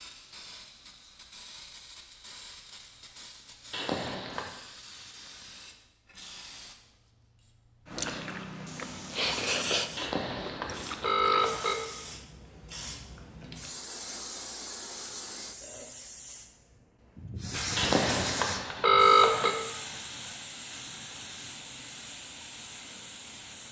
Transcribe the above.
(no speech)